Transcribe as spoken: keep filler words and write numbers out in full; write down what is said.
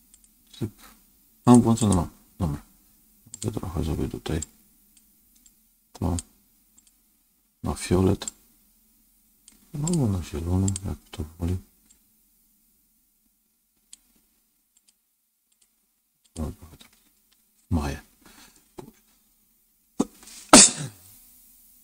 طيب هم بونت ولا ما تمام كده راح ازود tutaj to na fiolet, no na zielono, jak to woli. No trochę tak maje.